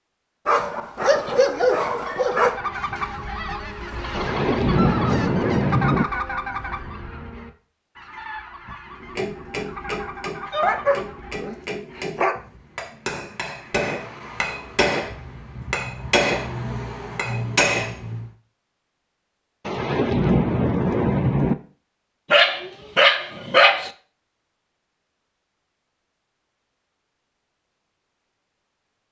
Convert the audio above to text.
(no speech)